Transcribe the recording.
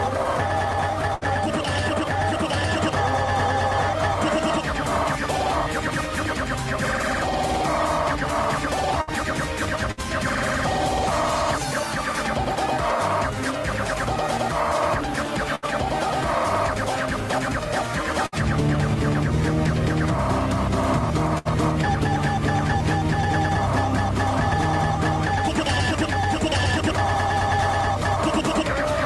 (no speech)